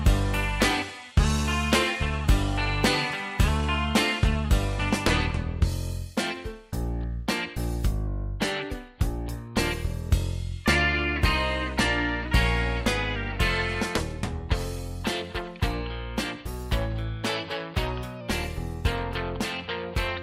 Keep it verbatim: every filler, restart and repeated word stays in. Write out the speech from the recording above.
(no speech)